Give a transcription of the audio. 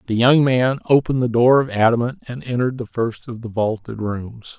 The young man opened the door of adamant and entered the first of the vaulted rooms.